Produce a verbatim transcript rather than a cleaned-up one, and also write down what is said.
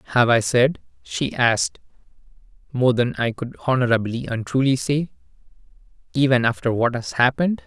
"Have I said," she asked, "more than I could honorably and truly say, even after what has happened?"